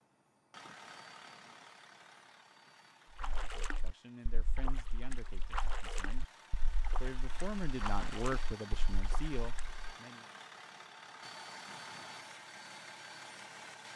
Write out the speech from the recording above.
And their friends the Undertakers are concerned. For if the former did not work with additional zeal, many